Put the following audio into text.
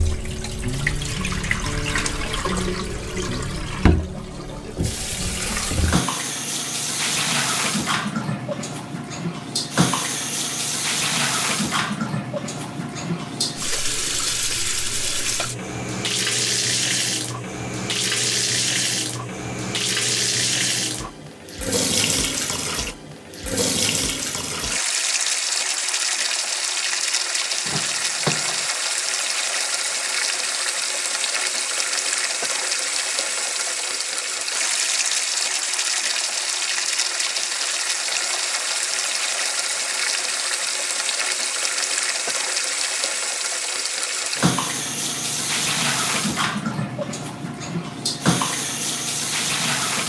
(no speech)